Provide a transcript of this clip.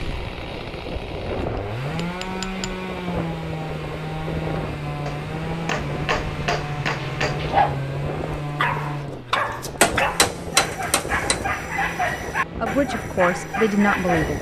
Of which, of course, they did not believe it.